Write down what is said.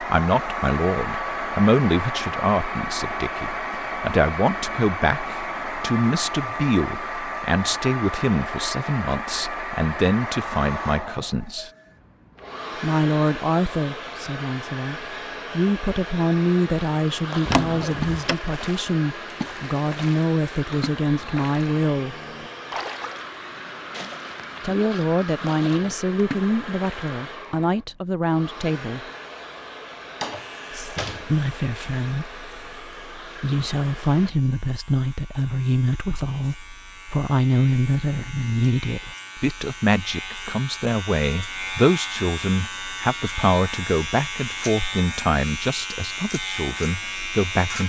"I'm not, my lord. I'm only Richard Arden," said Dickie, "and I want to go back to Mr. Beale and stay with him for 7 months, and then to find my cousins." "My Lord Arthur," said Lancelot, "you put upon me that I should be cause of his departition. God knoweth it was against my will." "Tell your lord that my name is Sir Lucan the Butler, a knight of the Round Table." "My fair friend, ye shall find him the best knight that ever ye met withal, for I know him better than ye do." Bit of magic comes their way. Those children have the power to go back and forth in time, just as other children go back and